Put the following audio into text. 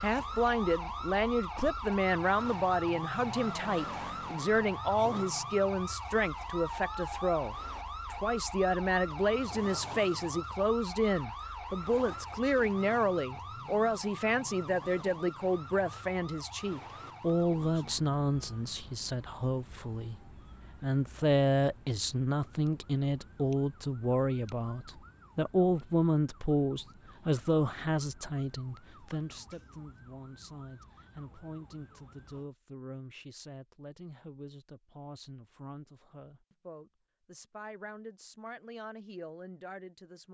Half-blinded, Lanyard clipped the man round the body and hugged him tight, exerting all his skill and strength to effect a throw. Twice the automatic blazed in his face as he closed in, the bullets clearing narrowly, or else he fancied that their deadly cold breath fanned his cheek. "All that's nonsense," he said hopefully, "and there is nothing in it all to worry about." The old woman paused, as though hesitating, then stepped on one side, and pointing to the door of the room, she said, letting her visitor pass in front of her. The spy rounded smartly on a heel and darted to the